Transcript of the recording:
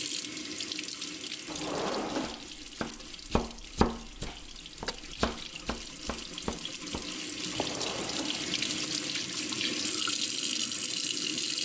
(no speech)